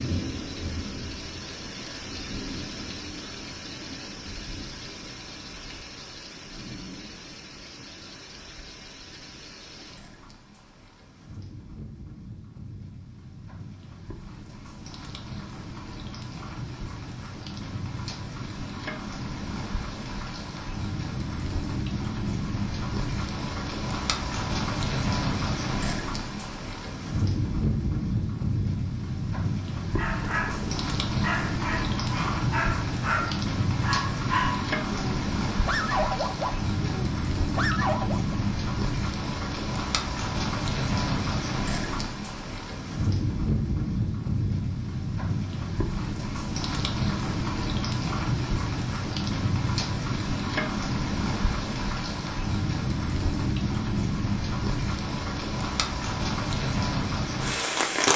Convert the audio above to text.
(no speech)